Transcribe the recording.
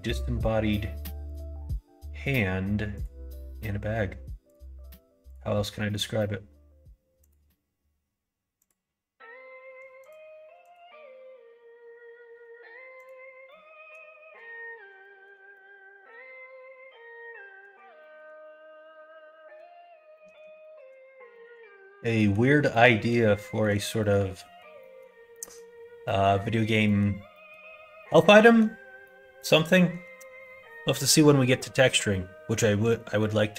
disembodied hand in a bag. How else can I describe it? A weird idea for a sort of video game help item? Something? We'll have to see when we get to texturing, which I would like